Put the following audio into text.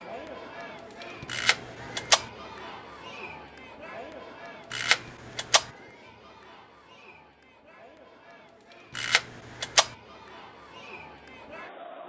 (no speech)